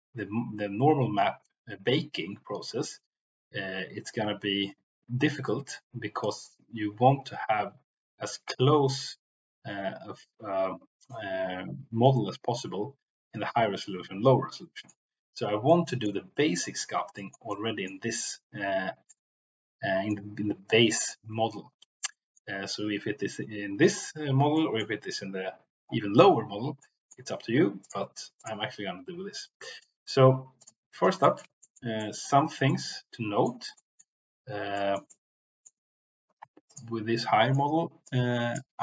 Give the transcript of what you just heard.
the normal map baking process, it's gonna be difficult because you want to have as close model as possible in the high resolution, low resolution. So I want to do the basic sculpting already in this in the base model. So if it is in this model or if it is in the even lower model, it's up to you, but I'm actually going to do this. So first up, some things to note with this higher model.